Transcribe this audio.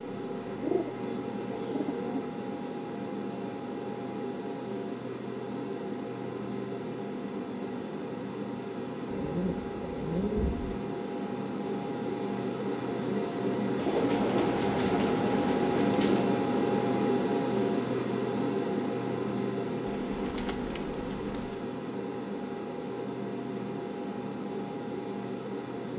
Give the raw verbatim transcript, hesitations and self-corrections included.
(no speech)